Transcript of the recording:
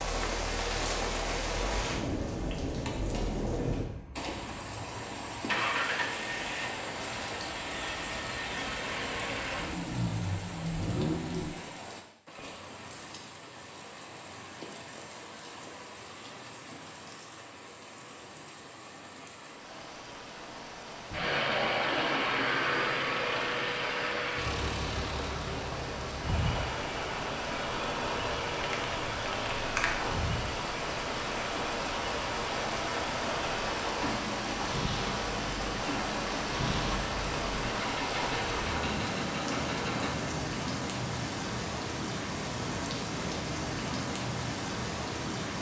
(no speech)